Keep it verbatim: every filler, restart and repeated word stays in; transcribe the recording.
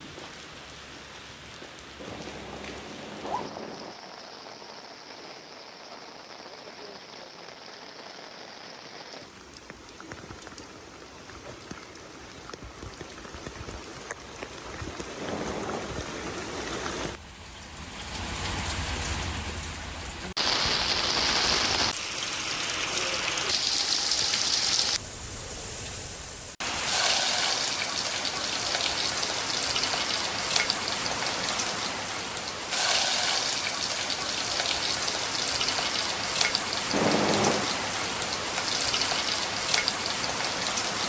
(no speech)